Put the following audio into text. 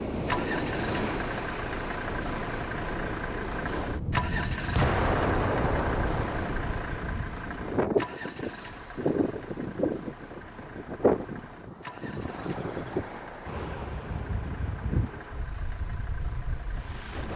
(no speech)